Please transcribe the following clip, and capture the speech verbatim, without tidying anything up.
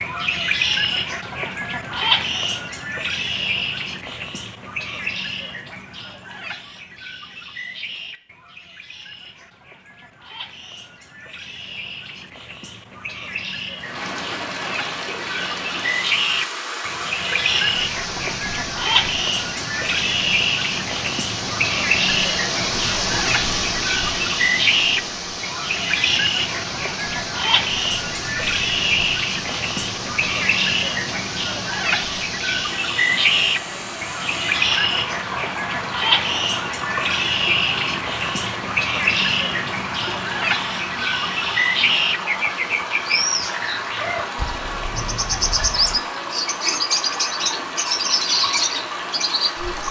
(no speech)